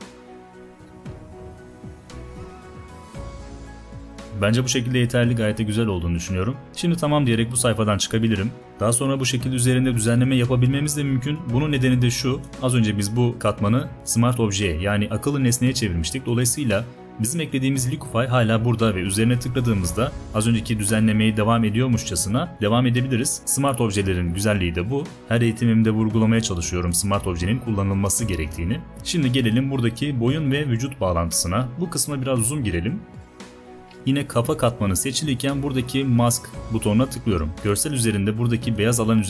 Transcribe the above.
Bence bu şekilde yeterli, gayet de güzel olduğunu düşünüyorum. Şimdi tamam diyerek bu sayfadan çıkabilirim. Daha sonra bu şekil üzerinde düzenleme yapabilmemiz de mümkün. Bunun nedeni de şu: az önce biz bu katmanı Smart Object'e yani akıllı nesneye çevirmiştik. Dolayısıyla bizim eklediğimiz Liquify hala burada ve üzerine tıkladığımızda az önceki düzenlemeyi devam ediyormuşçasına devam edebiliriz. Smart Object'lerin güzelliği de bu. Her eğitimimde vurgulamaya çalışıyorum Smart Object'in kullanılması gerektiğini. Şimdi gelelim buradaki boyun ve vücut bağlantısına. Bu kısma biraz zoom girelim. Yine kafa katmanı seçiliyken buradaki mask butonuna tıklıyorum. Görsel üzerinde buradaki beyaz alan üzerinde